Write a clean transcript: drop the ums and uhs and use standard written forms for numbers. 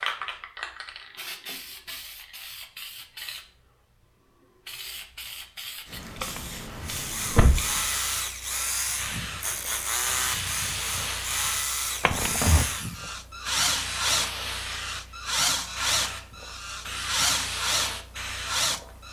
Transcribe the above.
(no speech)